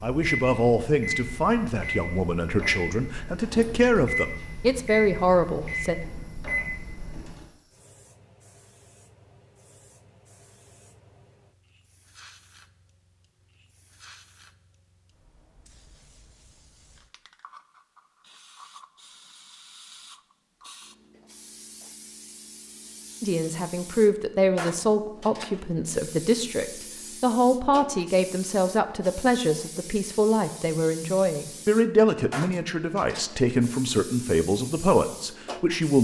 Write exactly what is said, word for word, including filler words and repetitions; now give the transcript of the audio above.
I wish above all things to find that young woman and her children and to take care of them. It's very horrible, said... Indians having proved that they were the sole occupants of the district, the whole party gave themselves up to the pleasures of the peaceful life they were enjoying. Very delicate miniature device taken from certain fables of the poets, which you will